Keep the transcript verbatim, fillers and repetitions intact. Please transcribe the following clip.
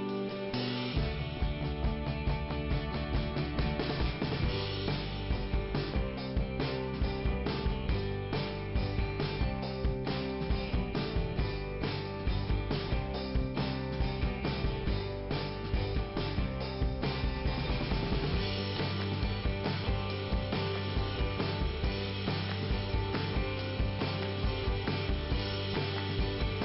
(no speech)